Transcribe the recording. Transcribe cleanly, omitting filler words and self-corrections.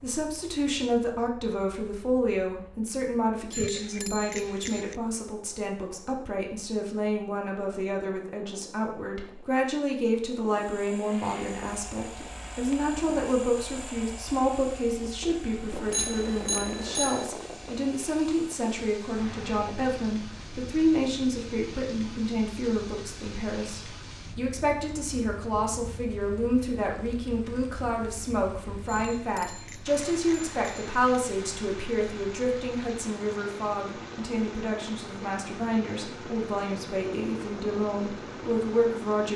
The substitution of the octavo for the folio and certain modifications in binding which made it possible to stand books upright instead of laying one above the other with edges outward gradually gave to the library a more modern aspect. It was natural that where books were few, small bookcases should be preferred to living lined with shelves, and in the 17th century, according to John Evelyn, the 3 nations of Great Britain contained fewer books than Paris. You expected to see her colossal figure loom through that reeking blue cloud of smoke from frying fat, just as you expect the Palisades to appear through a drifting Hudson River fog containing productions of the master binders, old volumes by Edith and Dillon, or the work of Roger